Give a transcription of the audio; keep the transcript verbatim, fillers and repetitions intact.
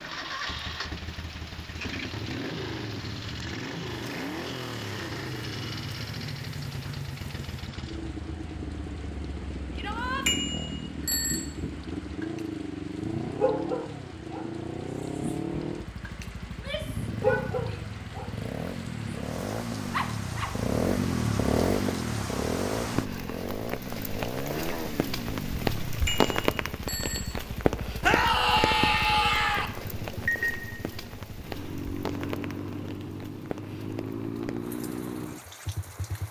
(no speech)